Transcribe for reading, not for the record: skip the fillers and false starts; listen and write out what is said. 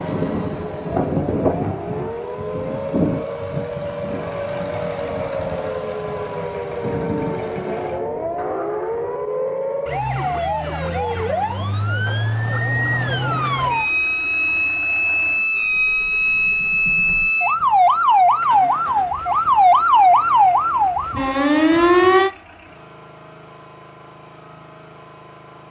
(no speech)